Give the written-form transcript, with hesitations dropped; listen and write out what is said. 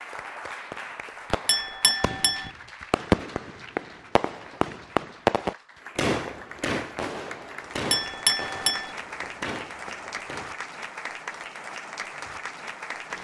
(no speech)